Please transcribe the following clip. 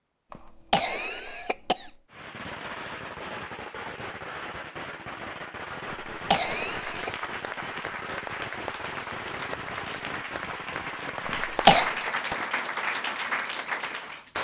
(no speech)